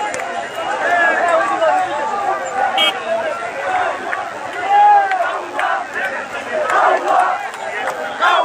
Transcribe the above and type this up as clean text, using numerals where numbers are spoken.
(no speech)